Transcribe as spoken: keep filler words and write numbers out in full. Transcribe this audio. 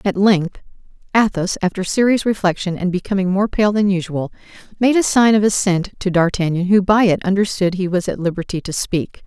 At length, Athos, after serious reflection and becoming more pale than usual, made a sign of assent to D'Artagnan, who by it understood he was at liberty to speak.